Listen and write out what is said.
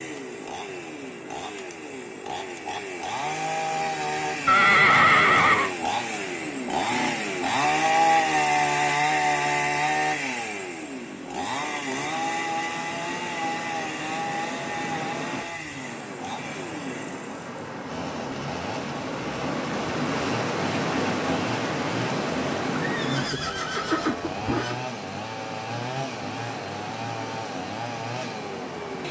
(no speech)